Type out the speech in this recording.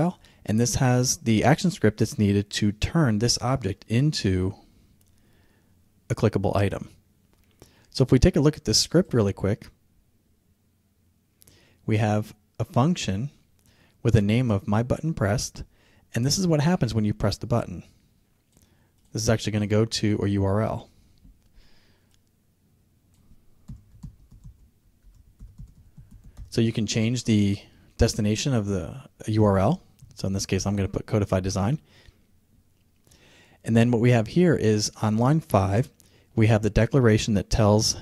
and this has the action script that's needed to turn this object into a clickable item. So if we take a look at this script really quick, we have a function with a name of myButtonPressed, and this is what happens when you press the button. This is actually going to go to a URL. So you can change the destination of the URL. So in this case, I'm going to put Codified Design. And then what we have here is on line 5, we have the declaration that tells